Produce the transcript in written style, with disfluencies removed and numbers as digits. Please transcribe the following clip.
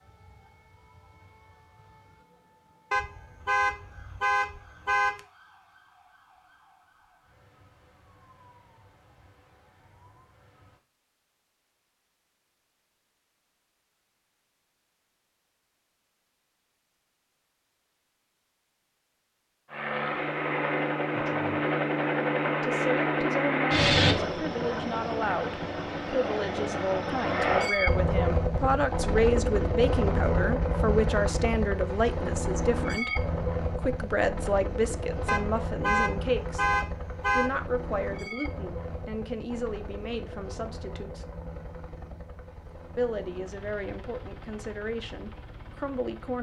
select his own master is a privilege not allowed. Privileges of all kinds are rare with him. Products raised with baking powder, for which our standard of lightness is different, quick breads like biscuits and muffins and cakes, do not require the gluten, and can easily be made from substitutes. Ability is a very important consideration. Crumbly corn